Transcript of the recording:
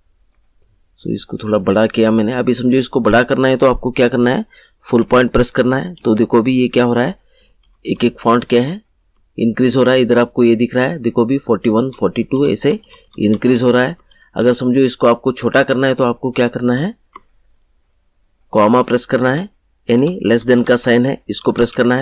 सो इसको थोड़ा बड़ा किया मैंने। अभी समझो इसको बड़ा करना है तो आपको क्या करना है, फुल पॉइंट प्रेस करना है। तो देखो अभी ये क्या हो रहा है, एक एक फॉन्ट क्या है इंक्रीज हो रहा है। इधर आपको ये दिख रहा है, देखो अभी 41, 42 ऐसे इंक्रीज हो रहा है। अगर समझो इसको आपको छोटा करना है तो आपको क्या करना है, कॉमा प्रेस करना है, यानी लेस देन का साइन है, इसको प्रेस करना है।